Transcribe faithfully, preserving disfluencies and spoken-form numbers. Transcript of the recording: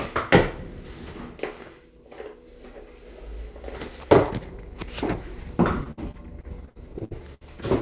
(no speech)